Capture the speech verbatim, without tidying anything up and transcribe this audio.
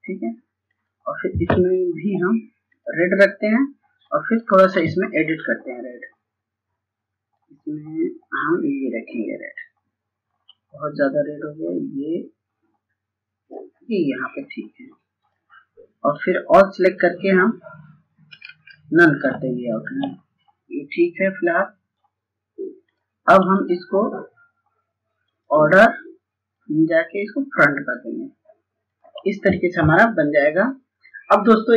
ठीक है। और फिर इसमें भी हम रेड रखते हैं और फिर थोड़ा सा इसमें एडिट करते हैं रेड, इसमें हम ये रखेंगे रेड, बहुत ज्यादा रेड हो गया ये ये यहाँ पे, ठीक है। और फिर ऑल सिलेक्ट करके हम नन कर देंगे आउटलाइन, ये ठीक है फिलहाल। अब हम इसको ऑर्डर जाके इसको फ्रंट कर देंगे, इस तरीके से हमारा बन जाएगा। अब दोस्तों